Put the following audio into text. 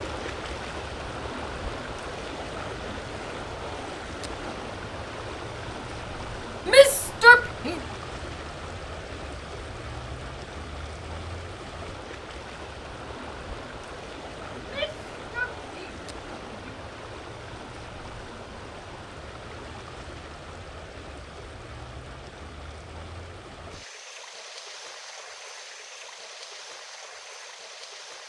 Mr. P.